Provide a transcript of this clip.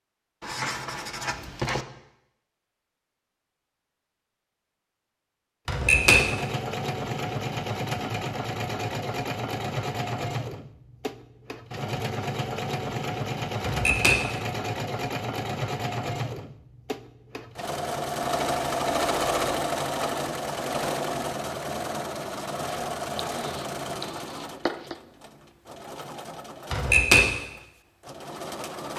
(no speech)